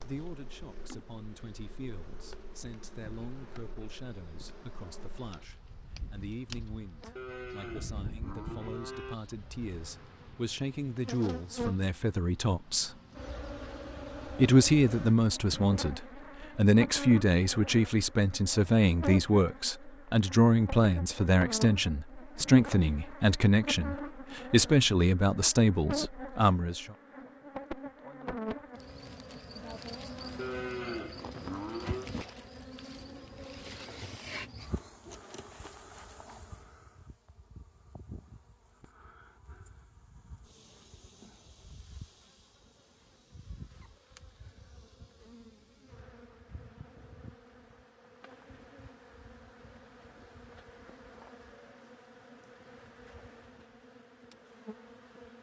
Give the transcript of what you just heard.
The ordered shocks upon 20 fields sent their long purple shadows across the flush, and the evening wind, like the sighing that follows departed tears, was shaking the jewels from their feathery tops. It was here that the most was wanted, and the next few days were chiefly spent in surveying these works and drawing plans for their extension, strengthening and connection, especially about the stables, armourers' shop.